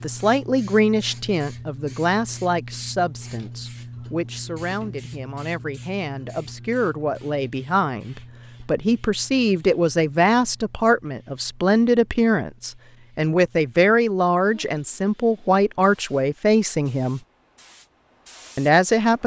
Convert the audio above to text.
The slightly greenish tint of the glass like substance which surrounded him on every hand obscured what lay behind, but he perceived it was a vast apartment of splendid appearance, and with a very large and simple white archway facing him, and as it happened